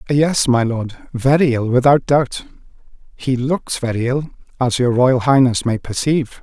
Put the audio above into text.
"Yes, my lord, very ill, without doubt. He looks very ill, as your Royal Highness may perceive."